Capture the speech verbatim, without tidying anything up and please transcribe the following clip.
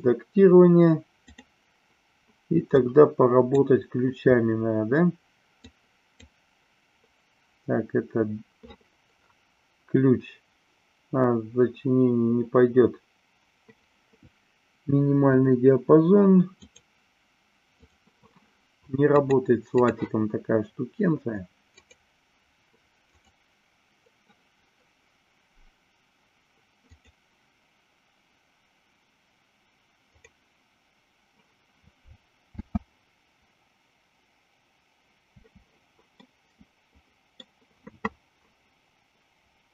редактирование. И тогда поработать ключами надо. Так, это ключ на сочинение не пойдет. Минимальный диапазон. Не работает с латиком такая штукенция.